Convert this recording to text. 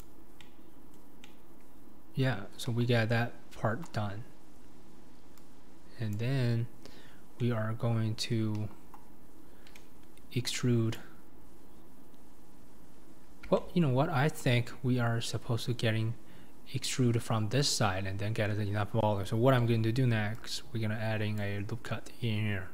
Yeah, so we got that part done. And then we are going to extrude. Well, you know what? I think we are supposed to extrude from this side and then get enough volume. So what I'm going to do next, we're going to add in a loop cut in here.